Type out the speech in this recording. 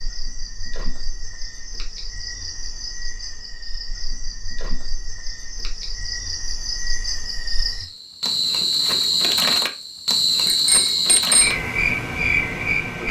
(no speech)